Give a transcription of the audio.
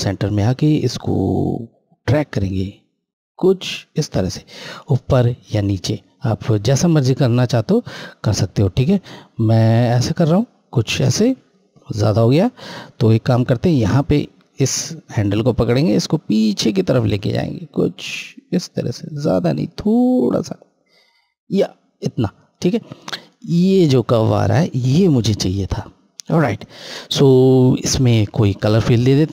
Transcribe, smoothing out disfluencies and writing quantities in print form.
Centre में आके इसको ड्रैग करेंगे कुछ इस तरह से, ऊपर या नीचे, आप जैसा मर्जी करना चाहते हो कर सकते हो। ठीक है, मैं ऐसे कर रहा हूँ, कुछ ऐसे ज़्यादा हो गया तो एक काम करते हैं, यहाँ पे इस हैंडल को पकड़ेंगे, इसको पीछे की तरफ लेके जाएंगे कुछ इस तरह से, ज़्यादा नहीं, थोड़ा सा या इतना। ठीक है, ये जो कर्व आ रहा है ये मुझे चाहिए था। ऑलराइट, सो इसमें कोई कलर फिल दे देते